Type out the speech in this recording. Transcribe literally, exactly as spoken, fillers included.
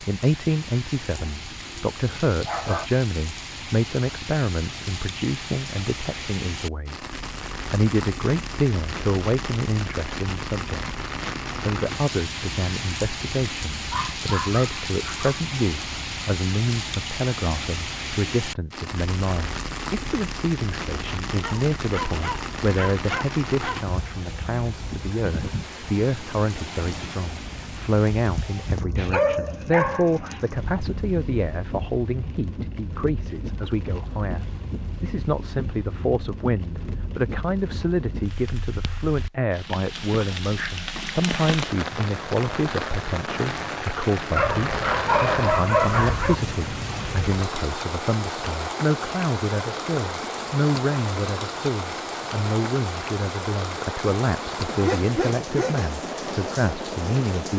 In eighteen eighty-seven, Doctor Hertz of Germany made some experiments in producing and detecting ether waves, and he did a great deal to awaken an interest in the subject, so that others began investigations that have led to its present use as a means of telegraphing to a distance of many miles. If the receiving station is near to the point where there is a heavy discharge from the clouds to the Earth, the Earth current is very strong, flowing out in every direction. Therefore, the capacity of the air for holding heat decreases as we go higher. This is not simply the force of wind, but a kind of solidity given to the fluent air by its whirling motion. Sometimes these inequalities of potential are caused by heat, and sometimes by electricity, as in the case of a thunderstorm. No cloud would ever fall, no rain would ever fall, and no wind would ever blow, to a lapse before the intellect of man could grasp the meaning of the